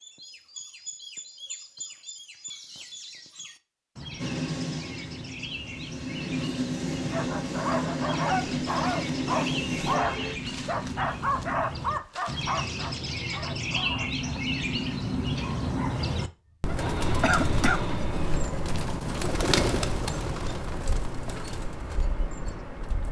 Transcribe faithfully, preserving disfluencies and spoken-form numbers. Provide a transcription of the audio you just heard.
(no speech)